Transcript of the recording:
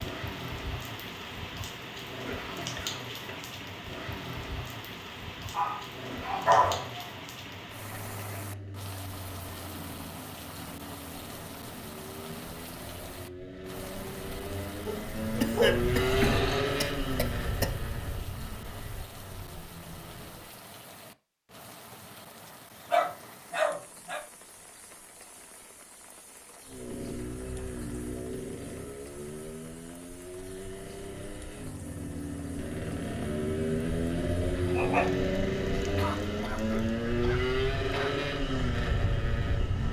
(no speech)